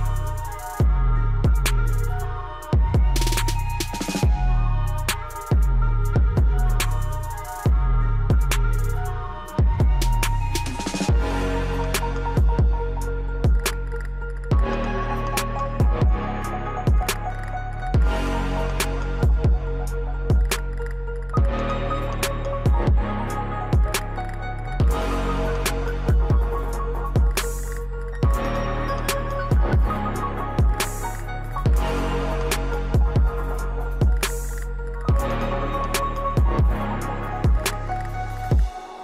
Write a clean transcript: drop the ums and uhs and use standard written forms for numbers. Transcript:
(no speech)